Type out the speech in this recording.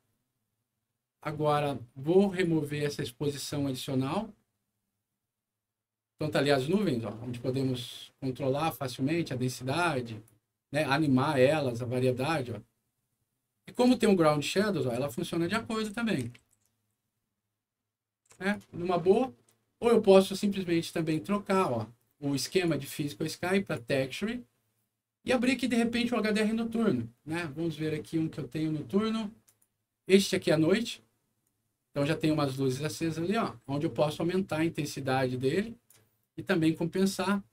Agora, vou remover essa exposição adicional. Então, tá ali as nuvens, ó, onde podemos controlar facilmente a densidade, né, animar elas, a variedade. Ó. E como tem um Ground Shadows, ó, ela funciona de acordo também. Né, numa boa. Ou eu posso simplesmente também trocar, ó, o esquema de Physical Sky para Texture e abrir aqui, de repente, o HDR noturno. Né? Vamos ver aqui um que eu tenho noturno. Este aqui é à noite. Então, já tem umas luzes acesas ali, ó, onde eu posso aumentar a intensidade dele e também compensar